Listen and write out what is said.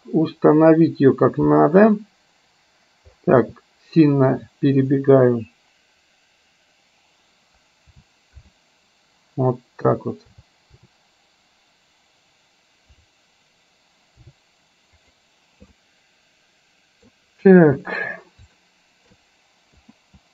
установить ее как надо. Так, сильно перебегаю. Вот так вот. Так.